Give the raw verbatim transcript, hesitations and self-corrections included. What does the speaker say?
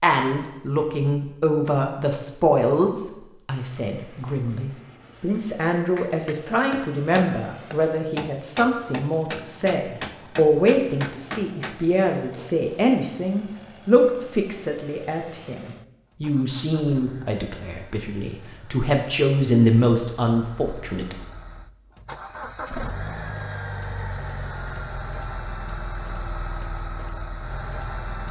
"And looking over the spoils," I said grimly. Prince Andrew, as if trying to remember whether he had something more to say, or waiting to see if Pierre would say anything, looked fixedly at him. "You seem," I declared bitterly, "to have chosen the most unfortunate."